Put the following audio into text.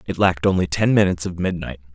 It lacked only 10 minutes of midnight.